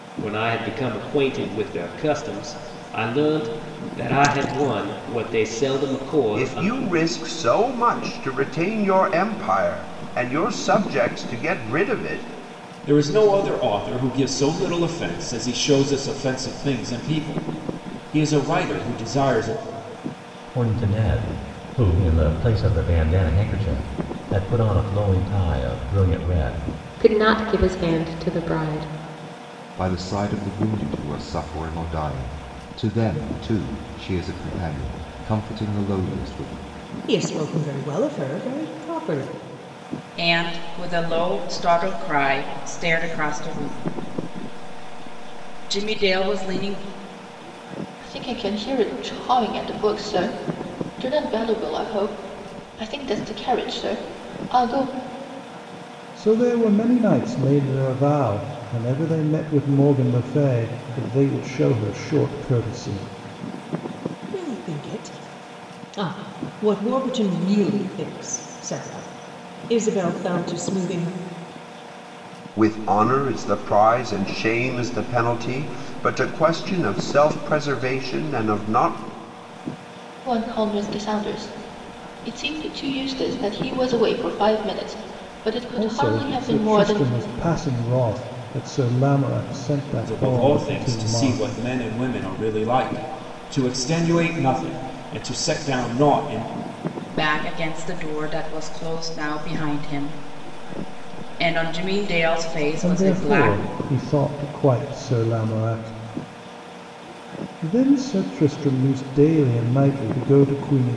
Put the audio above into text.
When I had become acquainted with their customs, I learned that I had won what they seldom accord. If you risk so much to retain your empire and your subjects to get rid of it, there is no other author who gives so little offense as he shows us offensive things and people. He is a writer who desires it. Pointing to Ned, who, in the place of the bandana handkerchief, had put on a flowing tie of brilliant red, could not give his hand to the bride. By the side of the wounded who are suffering or dying, to them, too, she is a companion, comforting the lowliest with them. He has spoken very well of her, very properly. And, with a low, startled cry, stared across the room. Jimmie Dale was leaning. I think I can hear it chawing at the books, sir. They're not valuable, I hope. I think that's the carriage, sir. I'll go. So there were many knights made their vow, whenever they met with Morgan Le Fay, that they would show her short courtesy. Really think it? What Warburton really thinks, Sarah. Isabel found you smoothing her. With honor is the prize and shame is the penalty, but a question of self-preservation and of not... One called Mr. Saunders. It seemed to Eustace that he was away for 5 minutes, but it could hardly have been more than... Also, Sir Tristram was passing wroth that Sir Lamorak sent that above all things to see what men and women are really like, to extenuate nothing, and to set down naught in... Back against the door that was closed now behind him, and on Jimmie Dale's face was a black... he thought to quiet Sir Lamorak. Then Sir Tristram used daily and nightly to go to Queen